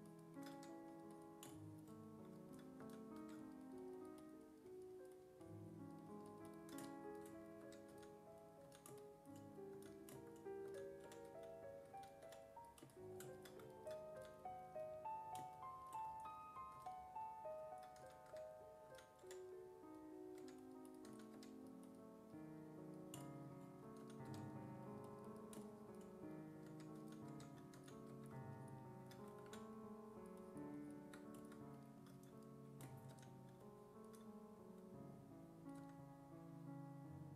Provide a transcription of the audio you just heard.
(no speech)